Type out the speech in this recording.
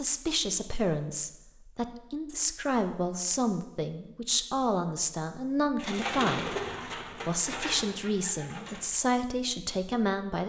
suspicious appearance, that indescribable something which all understand and none can define, was sufficient reason that society should take a man by